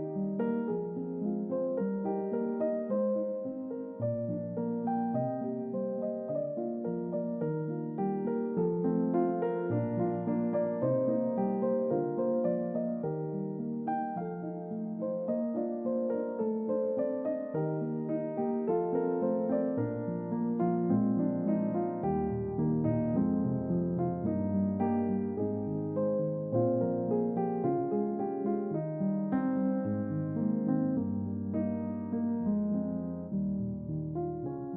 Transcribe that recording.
(no speech)